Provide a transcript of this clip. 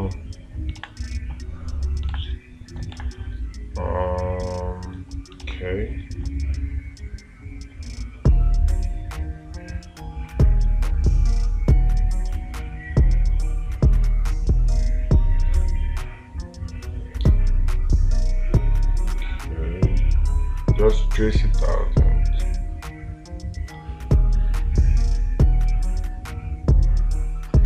Okay. Just trace it out and